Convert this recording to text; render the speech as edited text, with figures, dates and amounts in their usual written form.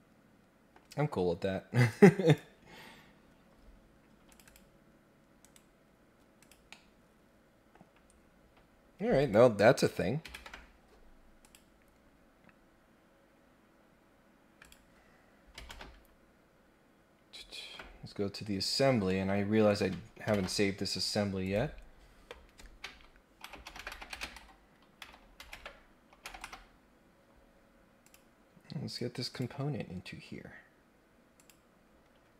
I'm cool with that. Alright, no, that's a thing. Let's go to the assembly, and I realize I haven't saved this assembly yet. Let's get this component into here.